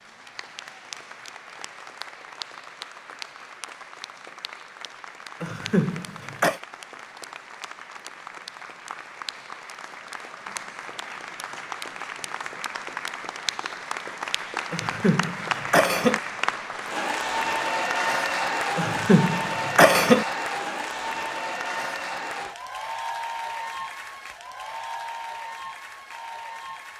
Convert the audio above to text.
(no speech)